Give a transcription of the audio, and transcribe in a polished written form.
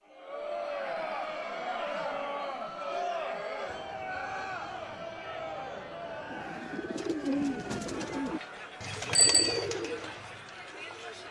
(no speech)